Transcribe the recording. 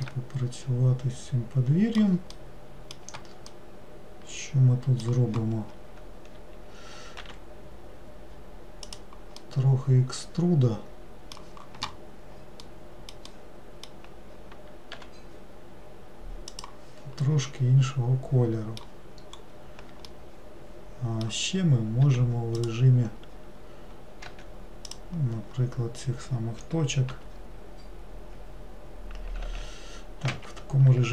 попрацювати з цим подвір'ям. Що ми тут зробимо? Трохи екструда. Трошки іншого кольору. А ще ми можемо в режимі, наприклад, цих самих точок. Так, в такому режимі